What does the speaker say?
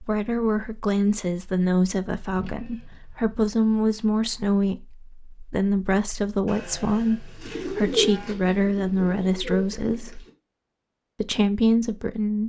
Brighter were her glances than those of a falcon. Her bosom was more snowy than the breast of the white swan, her cheek redder than the reddest roses. The champions of Britain